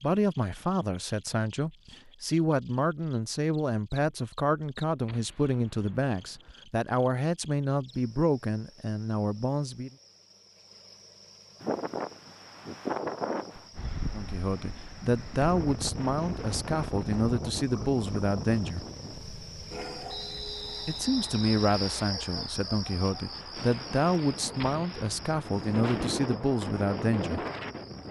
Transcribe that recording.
"Body of my father," said Sancho. "See what Martin and Sable and pads of cotton cotton he's putting into the bags, that our heads may not be broken and our bones be..." Don Quixote, "that thou wouldst mount a scaffold in order to see the bulls without danger." "It seems to me rather, Sancho," said Don Quixote, "that thou wouldst mount a scaffold in order to see the bulls without danger."